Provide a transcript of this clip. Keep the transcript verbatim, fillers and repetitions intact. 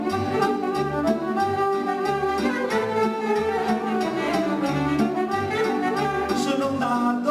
(no speech)